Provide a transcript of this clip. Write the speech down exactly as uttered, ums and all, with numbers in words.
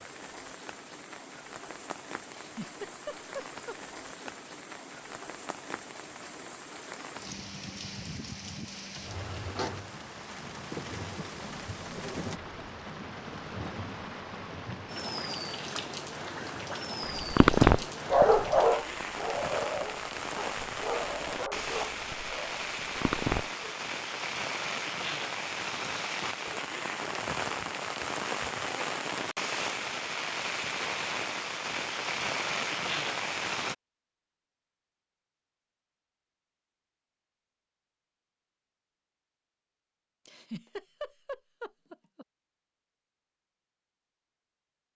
(no speech)